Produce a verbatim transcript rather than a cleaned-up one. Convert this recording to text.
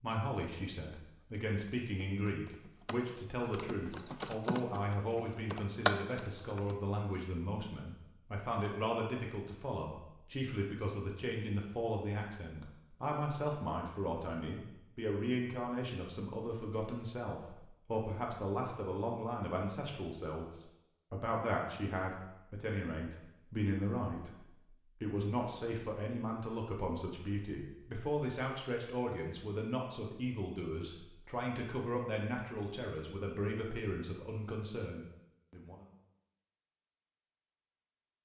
"My Holly," she said, again speaking in Greek, which, to tell the truth, although I have always been considered a better scholar of the language than most men, I found it rather difficult to follow, chiefly because of the change in the fall of the accent. "I myself might, for aught I knew, be a reincarnation of some other forgotten self, or perhaps the last of a long line of ancestral selves." About that she had, at any rate, been in the right. It was not safe for any man to look upon such beauty. Before this outstretched audience were the knots of evildoers, trying to cover up their natural terrors with a brave appearance of unconcern.